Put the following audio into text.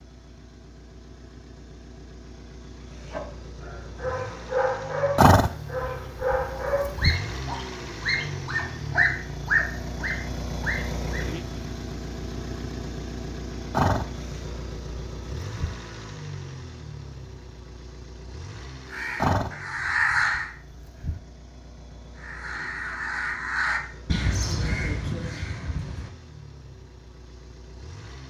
(no speech)